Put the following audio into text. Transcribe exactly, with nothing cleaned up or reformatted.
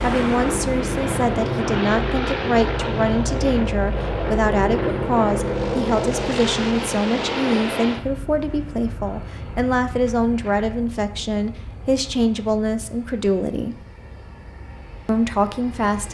having once seriously said that he did not think it right to run into danger without adequate cause, he held his position with so much ease that he could afford to be playful and laugh at his own dread of infection, his changeableness and credulity. Talking fast